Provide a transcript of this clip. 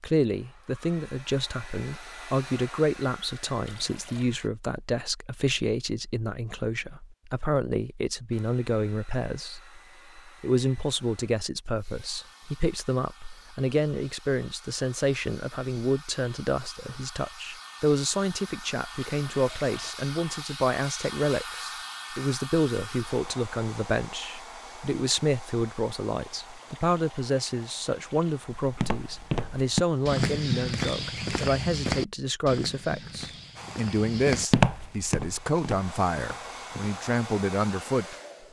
Clearly, the thing that had just happened argued a great lapse of time since the user of that desk officiated in that enclosure. Apparently, it had been undergoing repairs. It was impossible to guess its purpose. He picked them up, and again experienced the sensation of having wood turn to dust at his touch. There was a scientific chap who came to our place and wanted to buy Aztec relics. It was the builder who thought to look under the bench, but it was Smith who had brought a light. The powder possesses such wonderful properties, and is so unlike any known drug, that I hesitate to describe its effects. In doing this, he set his coat on fire, when he trampled it underfoot.